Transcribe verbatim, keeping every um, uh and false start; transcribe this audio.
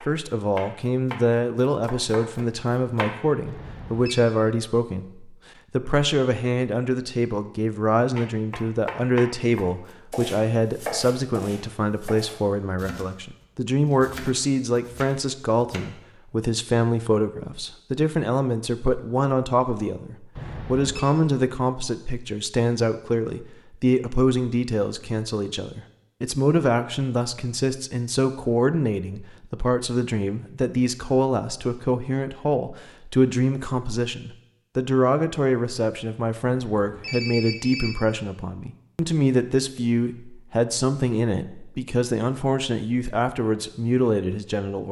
First of all came the little episode from the time of my courting, of which I have already spoken. The pressure of a hand under the table gave rise in the dream to the under the table, which I had subsequently to find a place for in my recollection. The dream work proceeds like Francis Galton with his family photographs. The different elements are put one on top of the other. What is common to the composite picture stands out clearly. The opposing details cancel each other. Its mode of action thus consists in so coordinating the parts of the dream that these coalesce to a coherent whole, to a dream composition. The derogatory reception of my friend's work had made a deep impression upon me. It seemed to me that this view had something in it, because the unfortunate youth afterwards mutilated his genital organs.